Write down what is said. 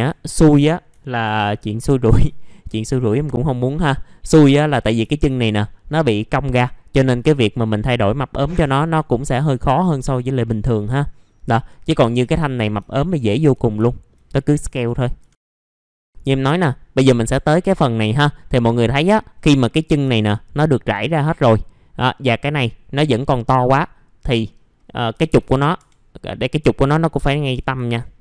Xui á là chuyện xui rủi. Chuyện xui rủi em cũng không muốn ha. Xui á là tại vì cái chân này nè nó bị cong ra, cho nên cái việc mà mình thay đổi mập ốm cho nó cũng sẽ hơi khó hơn so với lại bình thường ha. Đó, chứ còn như cái thanh này mập ốm thì dễ vô cùng luôn. Nó cứ scale thôi. Như em nói nè, bây giờ mình sẽ tới cái phần này ha. Thì mọi người thấy á, khi mà cái chân này nè nó được rải ra hết rồi và cái này nó vẫn còn to quá thì cái trục của nó, để cái trục của nó cũng phải ngay tâm nha.